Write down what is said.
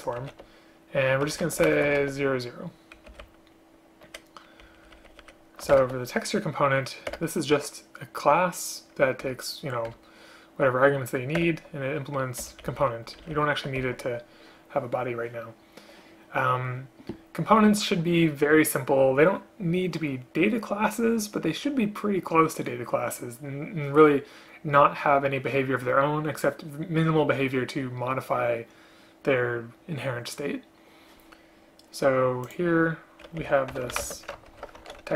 form. And we're just going to say 0, 0. So for the texture component, this is just a class that takes, whatever arguments that you need, and it implements component. You don't actually need it to have a body right now. Components should be very simple. They don't need to be data classes, but they should be pretty close to data classes and really not have any behavior of their own except minimal behavior to modify their inherent state. So here we have this